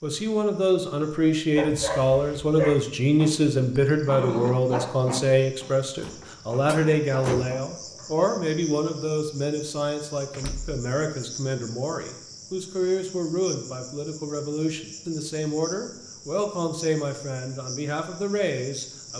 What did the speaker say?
Was he one of those unappreciated scholars, one of those geniuses embittered by the world, as Conseil expressed it, a latter-day Galileo? Or maybe one of those men of science like America's Commander Maury, whose careers were ruined by political revolution? In the same order? Well, Conseil, my friend, on behalf of the Rays,